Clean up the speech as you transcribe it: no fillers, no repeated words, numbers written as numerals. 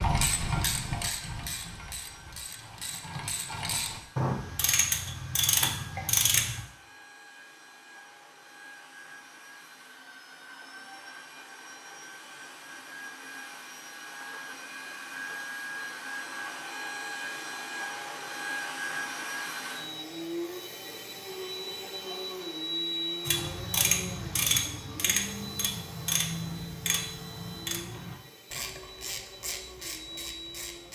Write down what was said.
(no speech)